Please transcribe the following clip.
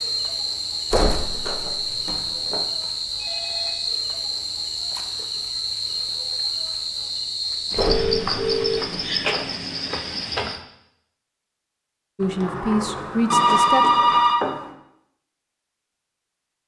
Of peace reached the step